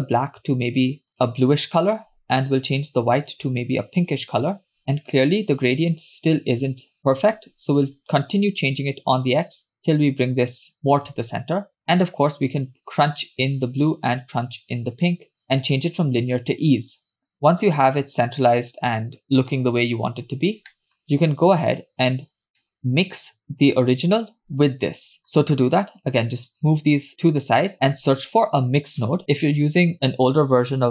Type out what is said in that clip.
black to maybe a bluish color, and we'll change the white to maybe a pinkish color. And clearly the gradient still isn't perfect, so we'll continue changing it on the X till we bring this more to the center. And of course we can crunch in the blue and crunch in the pink and change it from linear to ease. Once you have it centralized and looking the way you want it to be, you can go ahead and mix the original with this. So to do that, again, just move these to the side and search for a mix node. If you're using an older version of